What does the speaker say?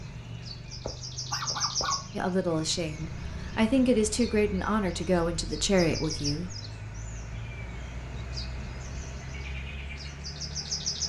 A little ashamed. I think it is too great an honor to go into the chariot with you.